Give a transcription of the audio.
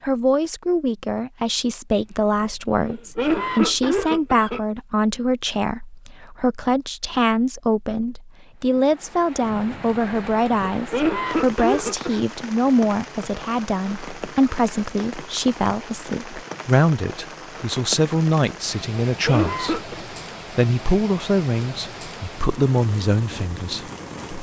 Her voice grew weaker as she spake the last words, and she sank backward onto her chair. Her clenched hands opened. The lids fell down over her bright eyes. Her breast heaved no more as it had done, and presently she fell asleep. Round it he saw several knights sitting in a trance. Then he pulled off their rings and put them on his own fingers.